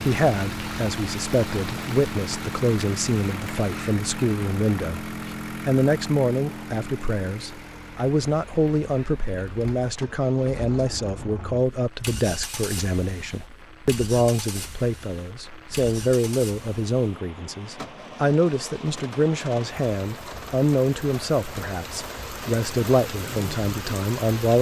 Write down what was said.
He had, as we suspected, witnessed the closing scene of the fight from the schoolroom window, and the next morning, after prayers, I was not wholly unprepared when Master Conway and myself were called up to the desk for examination. He did the wrongs of his playfellows, saying very little of his own grievances. I noticed that Mr. Grimshaw's hand, unknown to himself perhaps, rested lightly from time to time on Wallace